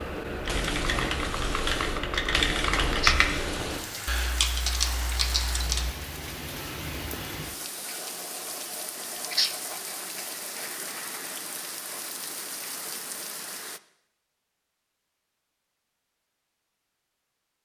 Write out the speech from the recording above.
(no speech)